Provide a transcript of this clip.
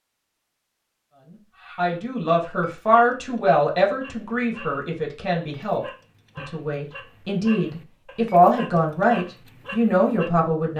I do love her far too well ever to grieve her if it can be helped. To wait. Indeed, if all had gone right, you know your papa would